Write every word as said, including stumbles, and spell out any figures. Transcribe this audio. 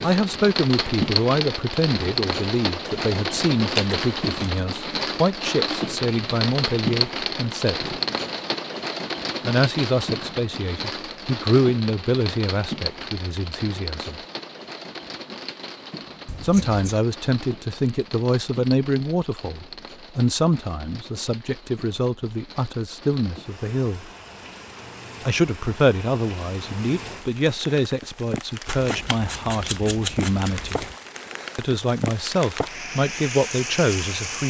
I have spoken with people who either pretended or believed that they had seen from the Pic de Finians white ships sailing by Montpellier and Sète. And as he thus expatiated, he grew in nobility of aspect with his enthusiasm. Sometimes I was tempted to think it the voice of a neighbouring waterfall, and sometimes the subjective result of the utter stillness of the hill. I should have preferred it otherwise, indeed, but yesterday's exploits have purged my heart of all humanity. Visitors like myself might give what they chose as a free